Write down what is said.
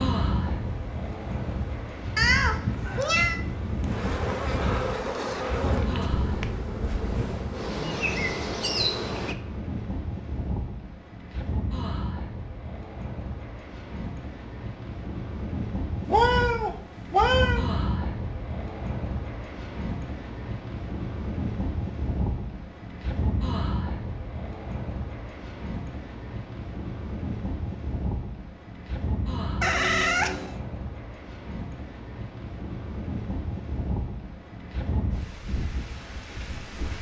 (no speech)